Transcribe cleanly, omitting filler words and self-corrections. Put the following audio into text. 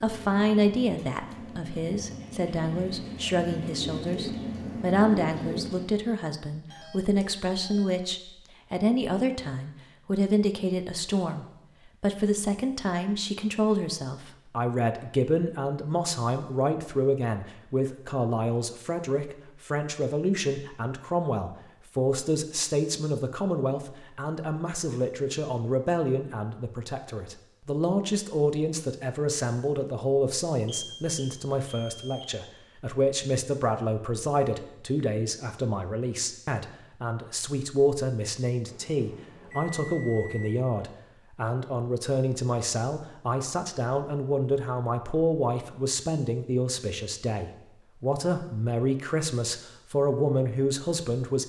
"A fine idea, that, of his," said Danglars, shrugging his shoulders. Madame Danglars looked at her husband with an expression which, at any other time, would have indicated a storm, but for the second time she controlled herself. "I read Gibbon and Mosheim right through again, with Carlyle's Frederick, French Revolution, and Cromwell, Forster's Statesmen of the Commonwealth, and a massive literature on rebellion and the Protectorate. The largest audience that ever assembled at the Hall of Science listened to my first lecture, at which Mr. Bradlaugh presided 2 days after my release. And Sweetwater misnamed tea. I took a walk in the yard, and on returning to my cell, I sat down and wondered how my poor wife was spending the auspicious day. What a merry Christmas for a woman whose husband was